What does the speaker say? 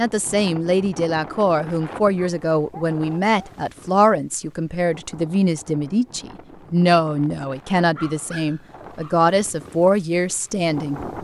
Not the same Lady Delacour whom 4 years ago when we met at Florence you compared to the Venus de Medici. No, it cannot be the same. A goddess of 4 years standing.